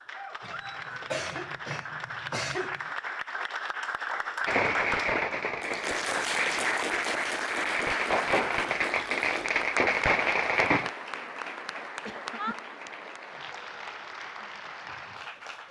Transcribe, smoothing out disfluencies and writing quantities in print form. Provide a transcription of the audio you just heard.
(no speech)